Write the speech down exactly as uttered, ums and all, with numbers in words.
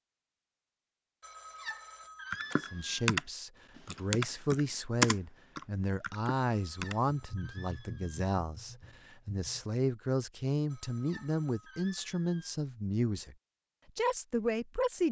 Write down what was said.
And shapes gracefully swayed, and their eyes wantoned like the gazelle's, and the slave girls came to meet them with instruments of music, just the way Pussy